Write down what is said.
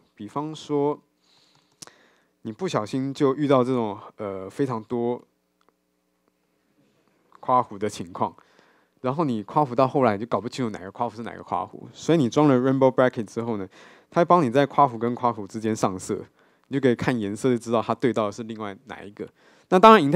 比方说，你不小心就遇到这种非常多夸弧的情况，然后你夸弧到后来你就搞不清楚哪个夸弧是哪个夸弧，所以你装了 Rainbow Bracket 之后呢，它会帮你在夸弧跟夸弧之间上色，你就可以看颜色就知道它对到的是另外哪一个。那当然